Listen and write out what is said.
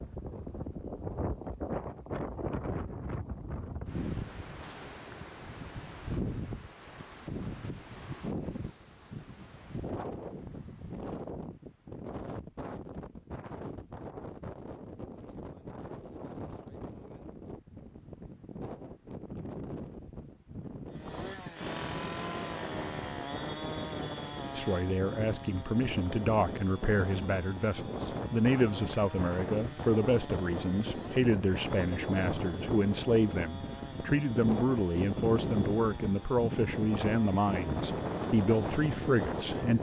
That's why they are asking permission to dock and repair his battered vessels. The natives of South America, for the best of reasons, hated their Spanish masters, who enslaved them, treated them brutally, and forced them to work in the pearl fisheries and the mines. He built 3 frigates and